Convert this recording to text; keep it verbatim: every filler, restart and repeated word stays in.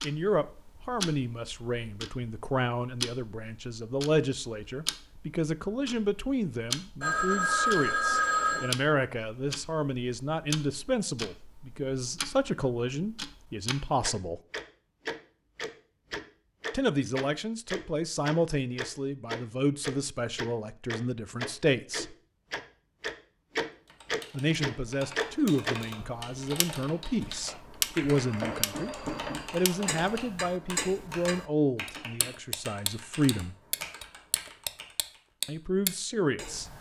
In Europe, harmony must reign between the crown and the other branches of the legislature, because a collision between them may prove serious. In America, this harmony is not indispensable, because such a collision is impossible. Ten of these elections took place simultaneously by the votes of the special electors in the different states. The nation possessed two of the main causes of internal peace. It was a new country, but it was inhabited by a people grown old in the exercise of freedom. They proved serious,